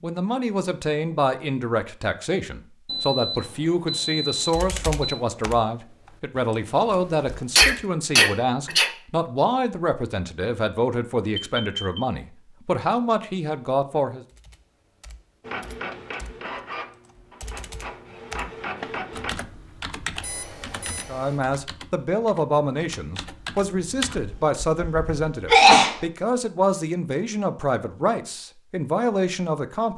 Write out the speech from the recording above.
when the money was obtained by indirect taxation, so that but few could see the source from which it was derived, it readily followed that a constituency would ask, not why the representative had voted for the expenditure of money, but how much he had got for his... time as the Bill of Abominations was resisted by Southern representatives because it was the invasion of private rights in violation of the